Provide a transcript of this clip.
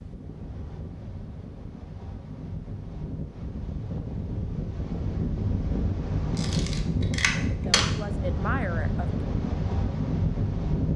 Was an admirer of